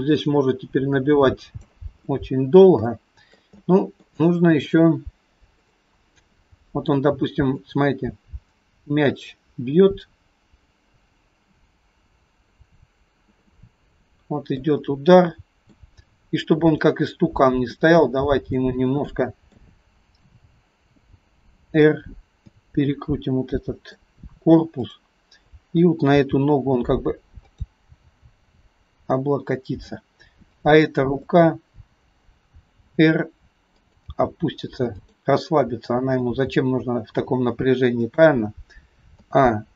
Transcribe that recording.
Здесь может теперь набивать очень долго. Ну, нужно еще... Вот он, допустим, смотрите, мяч бьет. Вот идет удар. И чтобы он как истукан не стоял, давайте ему немножко R перекрутим вот этот корпус. И вот на эту ногу он как бы облокотится. А эта рука R опустится, расслабится. Она ему зачем нужна в таком напряжении, правильно? А